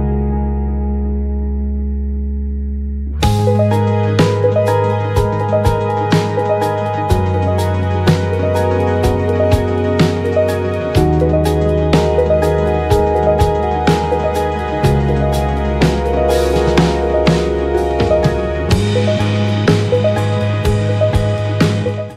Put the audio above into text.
(no speech)